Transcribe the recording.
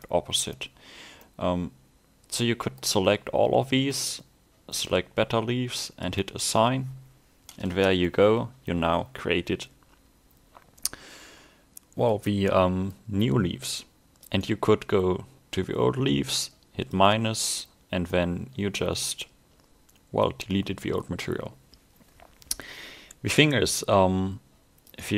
opposite. So you could select all of these, select better leaves and hit assign, and there you go, you now created the new leaves. And you could go to the old leaves, hit minus, and then you just deleted the old material. The thing is,